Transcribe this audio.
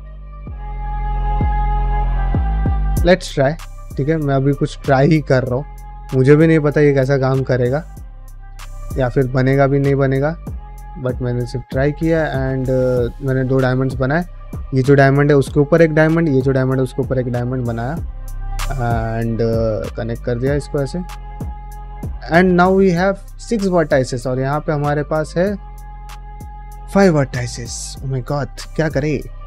Let's try. ठीक है, मैं अभी कुछ ट्राई ही कर रहा हूँ, मुझे भी नहीं पता ये कैसा काम करेगा या फिर बनेगा भी नहीं बनेगा, बट मैंने सिर्फ ट्राई किया एंड मैंने 2 डायमंड्स बनाए। ये जो डायमंड है उसके ऊपर एक डायमंड, ये जो डायमंड है उसके ऊपर एक डायमंड बनाया एंड कनेक्ट कर दिया इसको ऐसे। And now we have 6 vertices और यहाँ पे हमारे पास है 5 वर्टाइसेस। ओह माय गॉड, क्या करें।